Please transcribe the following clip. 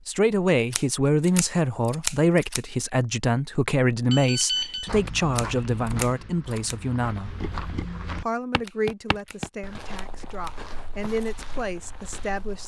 Straight away, His Worthiness Herhor directed his adjutant, who carried the mace, to take charge of the vanguard in place of Eunana. Parliament agreed to let the stamp tax drop, and in its place establish